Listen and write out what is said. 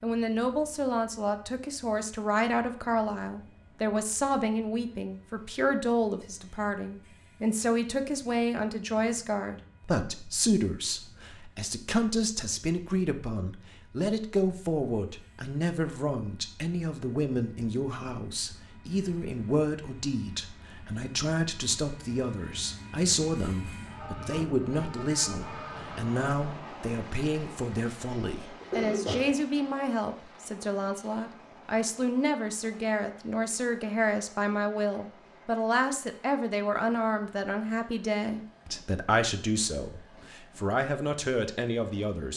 and when the noble Sir Launcelot took his horse to ride out of Carlisle, there was sobbing and weeping for pure dole of his departing, and so he took his way unto Joyous Gard. But, suitors, as the contest has been agreed upon, let it go forward. I never wronged any of the women in your house, either in word or deed, and I tried to stop the others. I saw them, but they would not listen, and now they are paying for their folly. And as Jesu be my help, said Sir Launcelot, I slew never Sir Gareth nor Sir Gaheris by my will, but alas that ever they were unarmed that unhappy day. That I should do so, for I have not hurt any of the others,